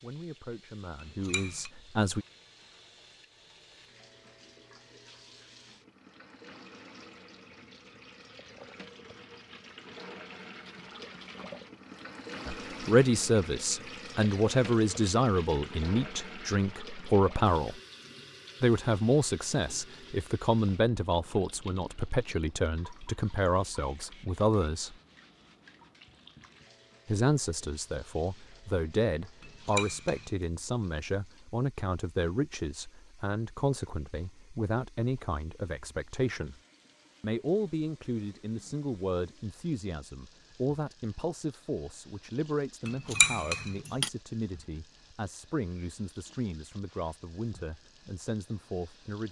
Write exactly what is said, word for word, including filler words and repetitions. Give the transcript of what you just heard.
When we approach a man who is, as we ready service, and whatever is desirable in meat, drink, or apparel, they would have more success if the common bent of our thoughts were not perpetually turned to compare ourselves with others. His ancestors, therefore, though dead, are respected in some measure on account of their riches, and consequently without any kind of expectation. May all be included in the single word enthusiasm, or that impulsive force which liberates the mental power from the ice of timidity, as spring loosens the streams from the grasp of winter and sends them forth in a